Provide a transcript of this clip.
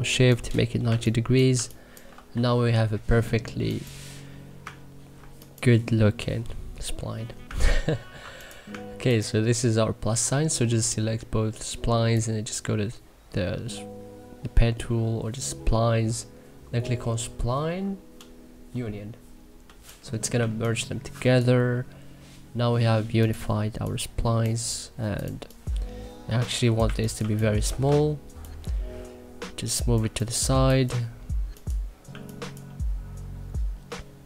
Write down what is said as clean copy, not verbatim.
shift, make it 90 degrees. Now we have a perfectly good looking spline. Okay, so this is our plus sign, so just select both splines and then just go to the pen tool or just splines, then click on spline union. So it's gonna merge them together. Now we have unified our splines, and I actually want this to be very small. Just move it to the side.